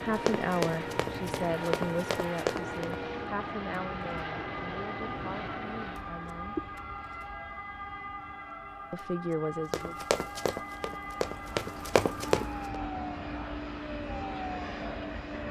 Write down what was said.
"Half an hour," she said, looking wistfully up to sea. "Half an hour more, and we will be far from home, Armand." The figure was as big.